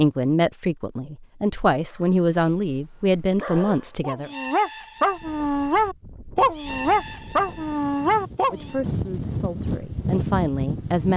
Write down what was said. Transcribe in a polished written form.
England met frequently, and twice, when he was on leave, we had been for months together. Which first grew desultory, and finally, as